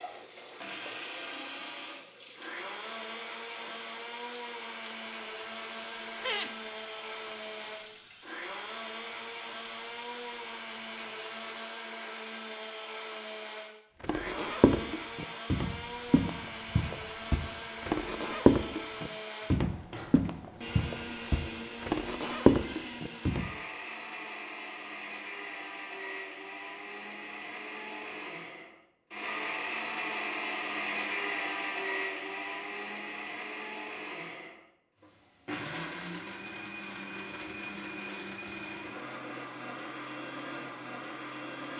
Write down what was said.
(no speech)